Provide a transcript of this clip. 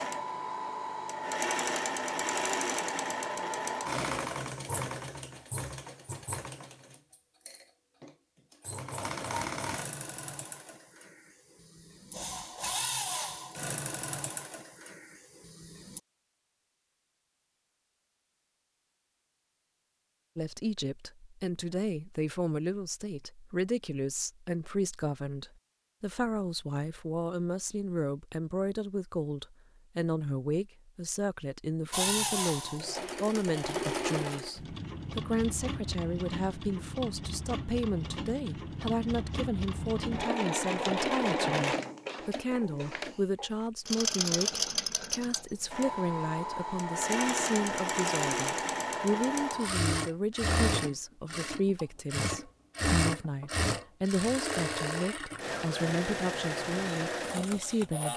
Left Egypt, and today they form a little state, ridiculous and priest-governed. The pharaoh's wife wore a muslin robe embroidered with gold, and on her wig a circlet in the form of a lotus ornamented with jewels. The Grand Secretary would have been forced to stop payment today had I not given him 14 talents sent from Tyre to me. The candle, with a charred smoking wick, cast its flickering light upon the same scene of disorder, revealing to view the rigid features of the 3 victims, King of Night, and the whole structure looked as remembered objects will look when we see them again.